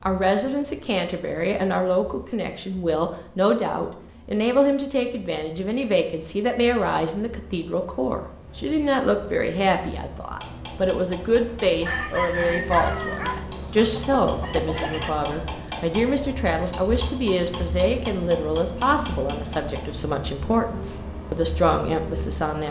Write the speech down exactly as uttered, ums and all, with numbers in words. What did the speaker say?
Our residence at Canterbury and our local connection will, no doubt, enable him to take advantage of any vacancy that may arise in the cathedral corps." She did not look very happy, I thought, but it was a good face or a very false one. "Just so," said Missus Micawber. "My dear Mister Traddles, I wish to be as prosaic and literal as possible on a subject of so much importance," with a strong emphasis on that